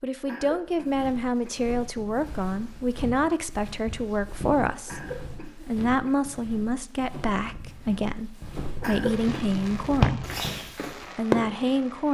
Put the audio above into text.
But if we don't give Madame How material to work on, we cannot expect her to work for us. And that muscle he must get back again by eating hay and corn. And that hay and corn